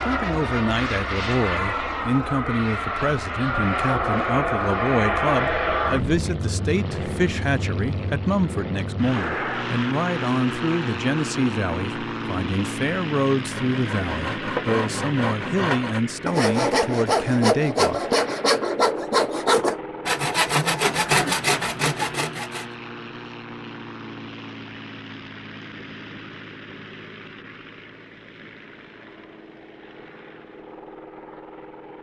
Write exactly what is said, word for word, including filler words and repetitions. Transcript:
Camping overnight at La Boy, in company with the president and captain of the La Boy Club, I visit the State Fish Hatchery at Mumford next morning and ride on through the Genesee Valley, finding fair roads through the valley, though somewhat hilly and stony toward Canandaigua.